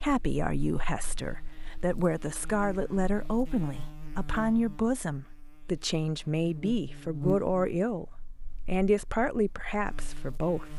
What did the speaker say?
Happy are you, Hester, that wear the scarlet letter openly upon your bosom. The change may be for good or ill, and is partly perhaps for both.